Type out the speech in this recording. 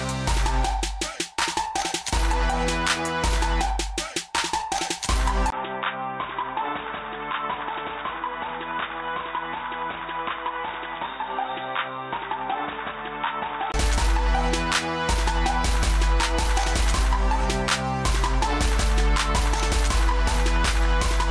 (no speech)